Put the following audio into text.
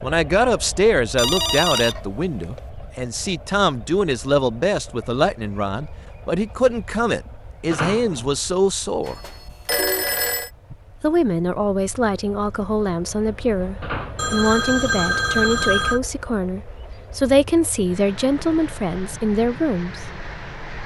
When I got upstairs, I looked out at the window and see Tom doing his level best with the lightning rod, but he couldn't come it. His hands was so sore. The women are always lighting alcohol lamps on the bureau and wanting the bed to turn into a cozy corner so they can see their gentleman friends in their rooms.